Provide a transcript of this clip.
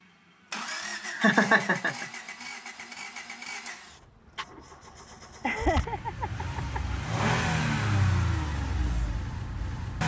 (no speech)